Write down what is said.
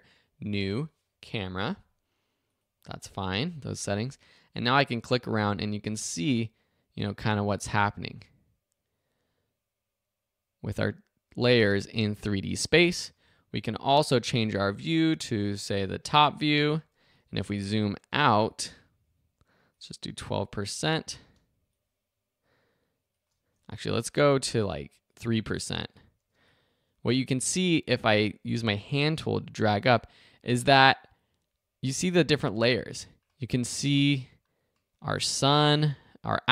new camera. That's fine, those settings. And now I can click around and you can see, kind of what's happening with our layers in 3D space. We can also change our view to, say, the top view. And if we zoom out, let's just do 12%. Actually, let's go to like 3%. What you can see if I use my hand tool to drag up is that you see the different layers. You can see our sun, our